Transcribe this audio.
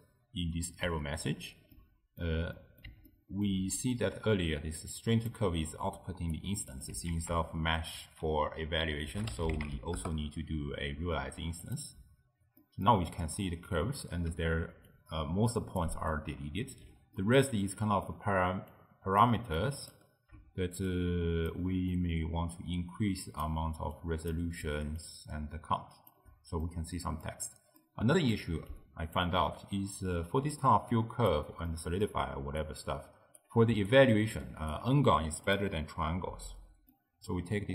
in this error message. We see that earlier this string to curve is outputting the instances instead of mesh for evaluation, so we also need to do a realize instance. So now we can see the curves, and there most of the points are deleted. The rest is kind of parameters that we may want to increase the amount of resolutions and the count, so we can see some text. Another issue I found out is for this kind of field curve and solidify or whatever stuff, for the evaluation, n-gon is better than triangles. So we take this